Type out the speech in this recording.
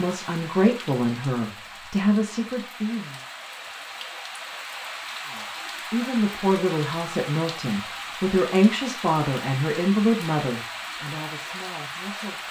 most ungrateful in her to have a secret feeling. Even the poor little house at Milton, with her anxious father and her invalid mother, and all the small household